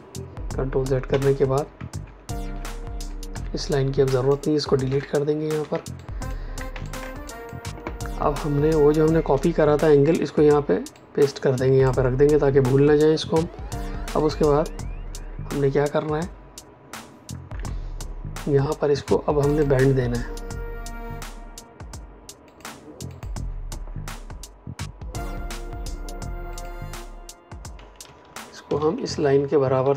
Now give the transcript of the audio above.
Ctrl Z करने के बाद इस लाइन की अब ज़रूरत नहीं, इसको डिलीट कर देंगे यहाँ पर। अब हमने वो जो हमने कॉपी करा था एंगल, इसको यहाँ पे पेस्ट कर देंगे, यहाँ पे रख देंगे ताकि भूल ना जाए इसको हम। अब उसके बाद हमने क्या करना है, यहाँ पर इसको अब हमने बैंड देना है। इसको हम इस लाइन के बराबर